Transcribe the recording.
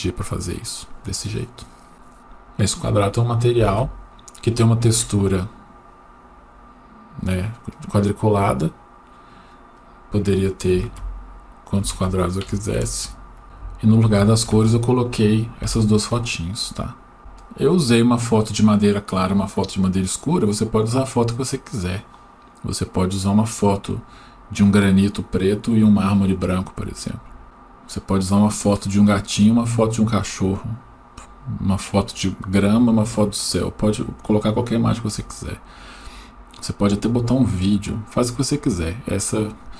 para fazer isso, desse jeito. Esse quadrado é um material que tem uma textura, né, quadriculada. Poderia ter quantos quadrados eu quisesse. E no lugar das cores eu coloquei essas duas fotinhos, tá? Eu usei uma foto de madeira clara, uma foto de madeira escura. Você pode usar a foto que você quiser. Você pode usar uma foto de um granito preto e um mármore branco, por exemplo. Você pode usar uma foto de um gatinho, uma foto de um cachorro, uma foto de grama, uma foto do céu. Pode colocar qualquer imagem que você quiser. Você pode até botar um vídeo, faz o que você quiser.